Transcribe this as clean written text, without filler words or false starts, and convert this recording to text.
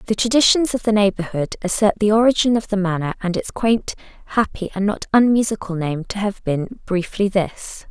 The traditions of the neighbourhood assert the origin of the manor and its quaint, happy and not unmusical name to have been briefly this.